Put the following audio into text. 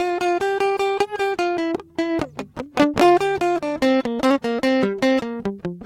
(no speech)